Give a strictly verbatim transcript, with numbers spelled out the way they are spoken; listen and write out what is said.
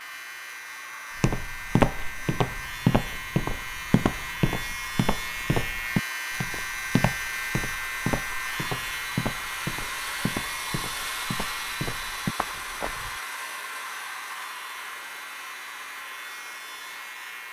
(no speech)